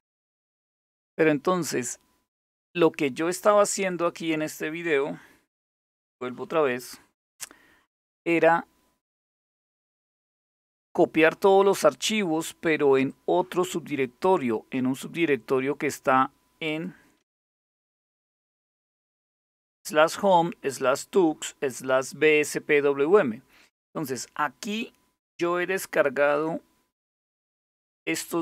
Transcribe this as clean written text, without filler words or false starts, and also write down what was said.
Pero entonces, lo que yo estaba haciendo aquí en este video, vuelvo otra vez, era copiar todos los archivos, pero en otro subdirectorio, en un subdirectorio que está en /home/tux/bspwm. Entonces aquí yo he descargado estos